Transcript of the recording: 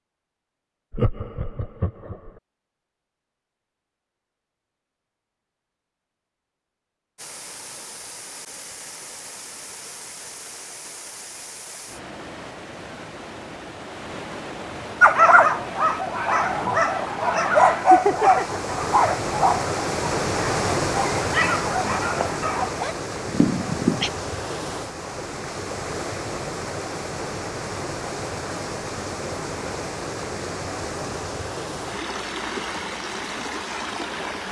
(no speech)